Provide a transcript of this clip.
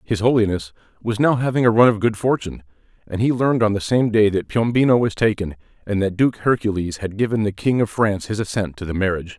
His Holiness was now having a run of good fortune, and he learned on the same day that Piombino was taken and that Duke Hercules had given the King of France his assent to the marriage.